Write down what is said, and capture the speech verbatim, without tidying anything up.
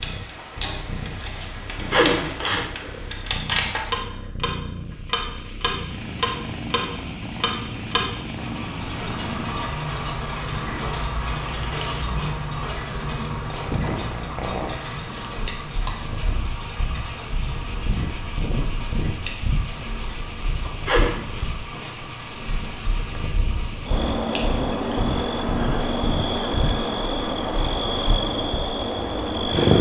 (no speech)